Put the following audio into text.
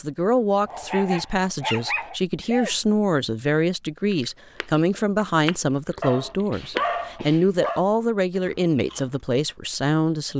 the girl walked through these passages, she could hear snores of various degrees coming from behind some of the closed doors, and knew that all the regular inmates of the place were sound asleep.